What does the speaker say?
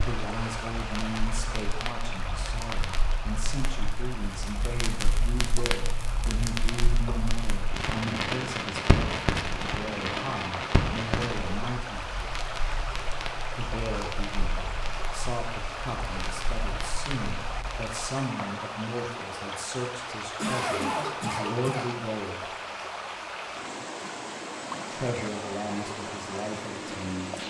Put your eyes open and stay watching the soul, and sense your breeze and bathe that you will when you breathe no more, and the bliss of this perfect, the very high, and the very mighty. The veil of the evening, soft of cup and discovered soon that someone of mortals had searched his treasure into lordly gold. Treasure at last of his life obtained.